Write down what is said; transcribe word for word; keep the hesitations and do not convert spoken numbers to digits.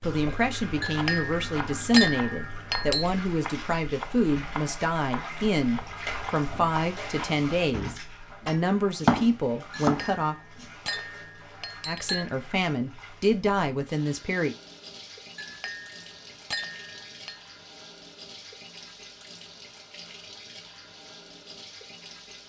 So the impression became universally disseminated that one who was deprived of food must die in from five to ten days, and numbers of people, when cut off by accident or famine, did die within this period.